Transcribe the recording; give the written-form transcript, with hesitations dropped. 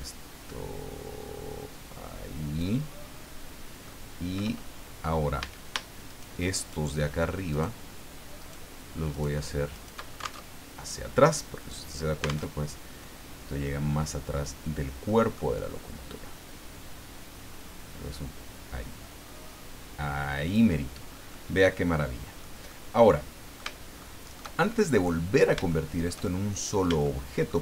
Esto ahí. Y ahora estos de acá arriba los voy a hacer hacia atrás, porque si usted se da cuenta, pues esto llega más atrás del cuerpo de la locomotora. Eso, ahí merito. Vea qué maravilla. Ahora, antes de volver a convertir esto en un solo objeto,